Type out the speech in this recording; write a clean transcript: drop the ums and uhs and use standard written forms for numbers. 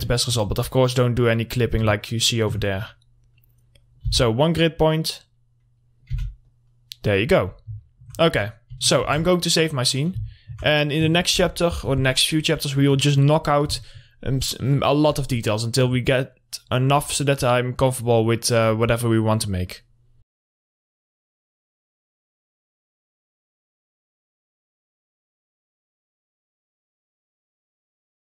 the best result. But of course, don't do any clipping like you see over there. So 1 grid point. There you go. Okay, so I'm going to save my scene. And in the next chapter, or the next few chapters, we will just knock out a lot of details until we get enough so that I'm comfortable with whatever we want to make.